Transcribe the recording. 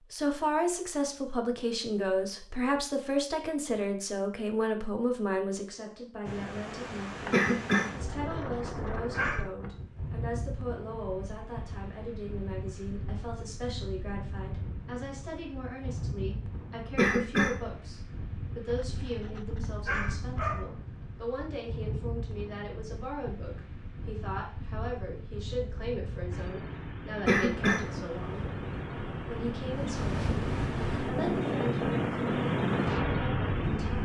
So far as successful publication goes, perhaps the first I considered so came when a poem of mine was accepted by the Atlantic Monthly. Its title was The Rose Enthroned, and as the poet Lowell was at that time editing the magazine, I felt especially gratified. As I studied more earnestly, I cared for fewer books, but those few made themselves indispensable. But one day he informed me that it was a borrowed book. He thought, however, he should claim it for his own, now that he had kept it so long. When he came and spoke to me, I let the